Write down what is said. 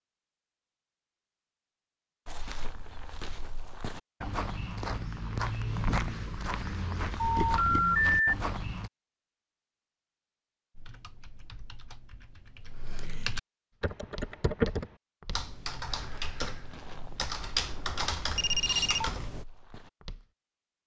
(no speech)